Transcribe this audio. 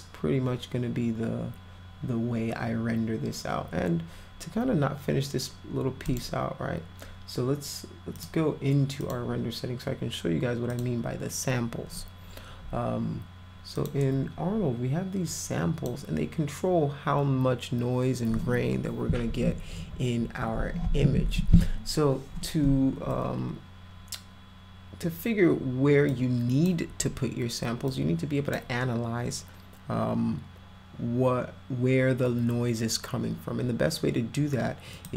pretty much going to be the way I render this out. And to kind of not finish this little piece out, right? So let's go into our render settings so I can show you guys what I mean by the samples. So in Arnold, we have these samples, and they control how much noise and grain that we're going to get in our image. So to figure where you need to put your samples, you need to be able to analyze where the noise is coming from. And the best way to do that